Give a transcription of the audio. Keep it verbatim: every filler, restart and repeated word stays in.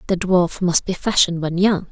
The dwarf must be fashioned when young.